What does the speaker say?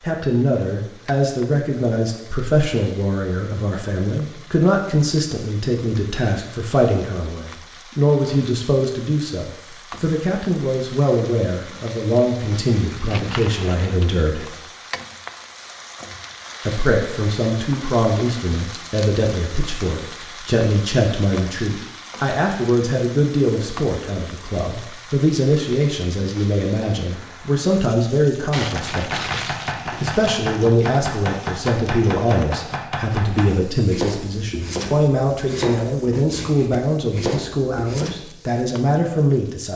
Captain Nutter, as the recognized professional warrior of our family, could not consistently take me to task for fighting Conway, nor was he disposed to do so, for the captain was well aware of the long-continued provocation I had endured. A prick from some two-pronged instrument, evidently a pitchfork, gently checked my retreat. I afterwards had a good deal of sport out of the club, for these initiations, as you may imagine, were sometimes very comical spectacles, especially when the aspirant for centipedal honors happened to be of a timid disposition. 20 maltreats an hour within school bounds or within school hours, that is a matter for me to settle.